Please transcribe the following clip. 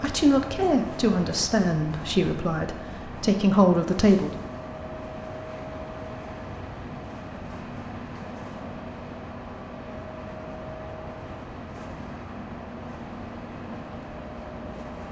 "I do not care to understand," she replied, taking hold of the table.